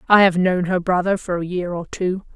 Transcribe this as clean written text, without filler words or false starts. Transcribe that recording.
I have known her brother for a year or 2.